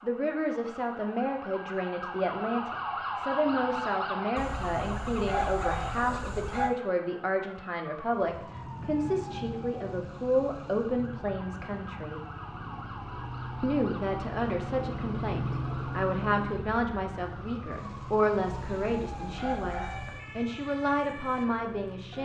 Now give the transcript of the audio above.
The rivers of South America drain into the Atlantic. Southernmost South America, including over half of the territory of the Argentine Republic, consists chiefly of a cool, open plains country. I knew that to utter such a complaint, I would have to acknowledge myself weaker or less courageous than she was, and she relied upon my being ashamed